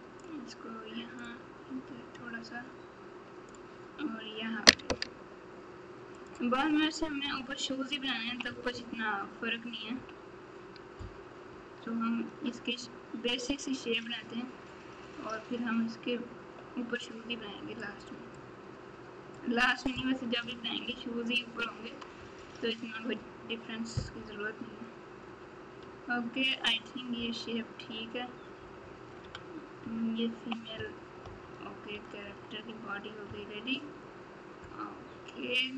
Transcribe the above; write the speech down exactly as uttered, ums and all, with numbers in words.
इसको यहाँ थोड़ा सा और यहाँ पे। बाद में से हमें ऊपर शूज़ ही बनाने हैं, तब कुछ इतना फ़र्क नहीं है। तो हम इसकी बेसिक सी शेप बनाते हैं और फिर हम इसके ऊपर शूज़ ही बनाएंगे लास्ट में। लास्ट में नहीं, वैसे जब भी बनाएंगे शूज़ ही ऊपर होंगे, तो इतना कोई डिफरेंस की ज़रूरत नहीं है। ओके, आई थिंक ये शेप ठीक है। ये फीमेल ओके कैरेक्टर की बॉडी हो गई रेडी। ओके